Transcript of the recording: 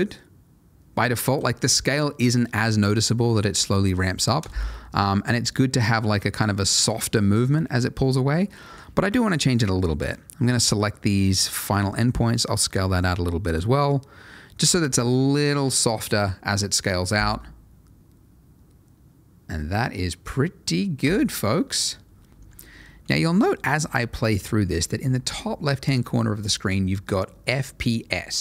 by default. Like the scale isn't as noticeable, that it slowly ramps up. And it's good to have like a kind of a softer movement as it pulls away. But I do want to change it a little bit. I'm going to select these final endpoints. I'll scale that out a little bit as well, just so that it's a little softer as it scales out. And that is pretty good, folks. Now you'll note as I play through this that in the top left-hand corner of the screen, you've got FPS.